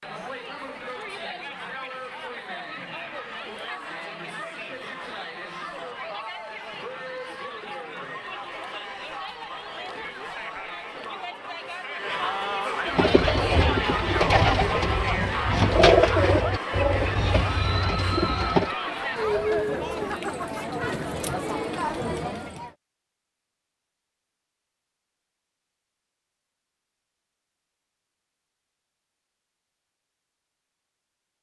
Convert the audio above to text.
(no speech)